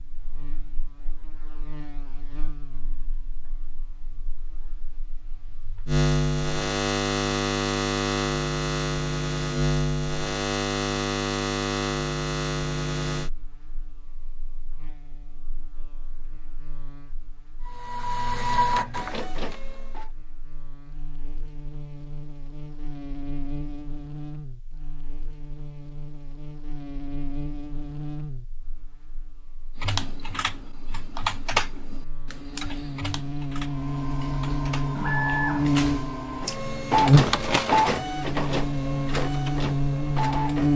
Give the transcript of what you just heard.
(no speech)